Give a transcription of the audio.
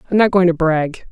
I'm not going to brag.